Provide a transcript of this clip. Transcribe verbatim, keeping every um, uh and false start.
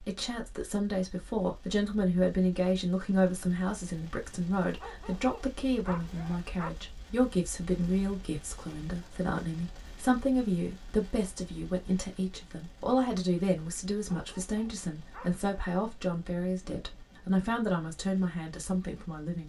It chanced that some days before, the gentleman who had been engaged in looking over some houses in the Brixton Road had dropped the key of one of them in my carriage. "Your gifts have been real gifts, Clorinda," said Aunt Amy. "Something of you, the best of you, went into each of them." All I had to do then was to do as much for Stangerson, and so pay off John Ferrier's debt, and I found that I must turn my hand to something for my living.